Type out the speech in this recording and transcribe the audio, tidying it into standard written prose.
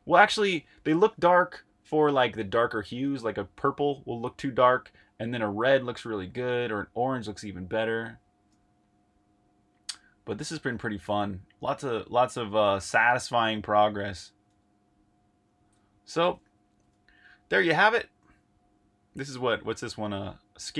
Well, actually, they look dark for like the darker hues. Like a purple will look too dark, and then a red looks really good, or an orange looks even better. But this has been pretty fun. Lots of satisfying progress. So there you have it. This is what's this one?